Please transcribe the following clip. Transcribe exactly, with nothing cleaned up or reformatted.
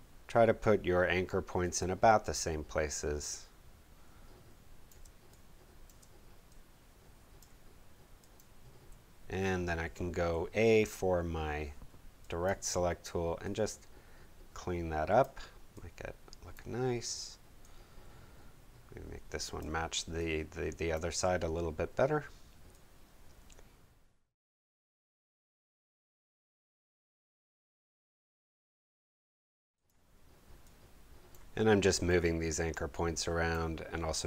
Try to put your anchor points in about the same places. And then I can go A for my direct select tool and just clean that up, make it look nice. Make this one match the, the, the other side a little bit better. And I'm just moving these anchor points around and also